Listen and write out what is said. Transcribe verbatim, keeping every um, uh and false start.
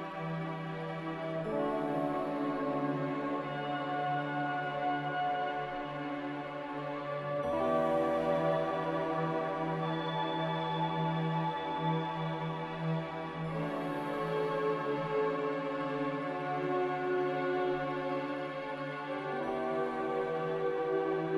(no speech)